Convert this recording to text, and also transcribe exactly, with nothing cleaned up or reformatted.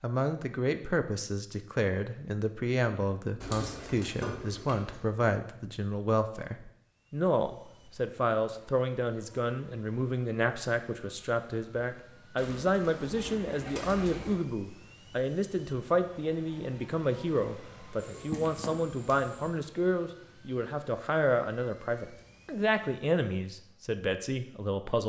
Among the great purposes declared in the preamble of the Constitution is one to provide for the general welfare." "No," said Files, throwing down his gun and removing the knapsack which was strapped to his back. "I resign my position in the army of Urubu. I enlisted to fight the enemy and become a hero, but if you want someone to bind harmless girls, you will have to hire another private." "We're not exactly enemies," said Betsy, a little puzzled.